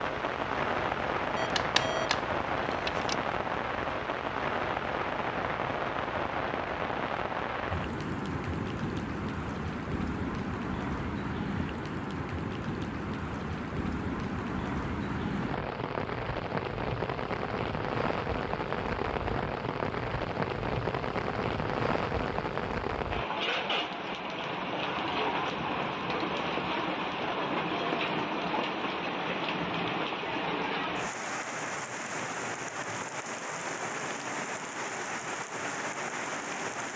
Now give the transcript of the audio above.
(no speech)